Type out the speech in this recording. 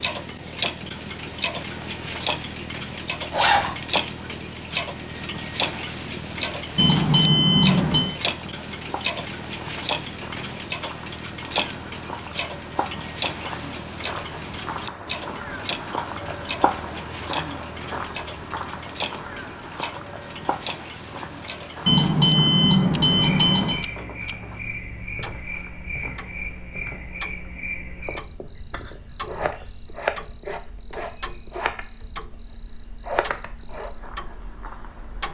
(no speech)